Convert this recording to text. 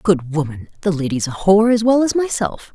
Good woman, the lady's a whore as well as myself.